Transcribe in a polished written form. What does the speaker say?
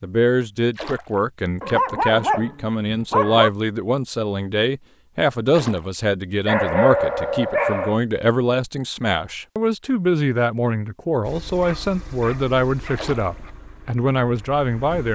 The bears did quick work and kept the cash wheat coming in so lively that one settling day, half a dozen of us had to get into the market to keep it from going to everlasting smash. I was too busy that morning to quarrel, so I sent word that I would fix it up. And when I was driving by there